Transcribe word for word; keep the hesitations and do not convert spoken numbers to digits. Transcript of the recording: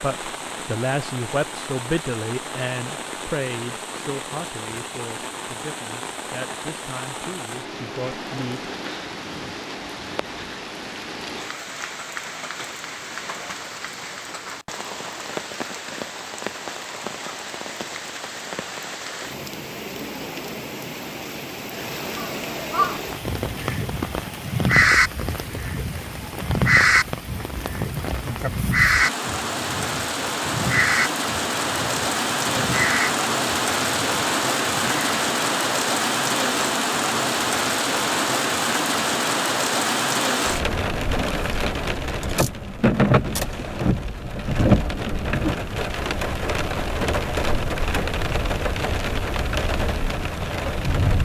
But the less you wept so bitterly and prayed so heartily for forgiveness, that this time too she brought meat.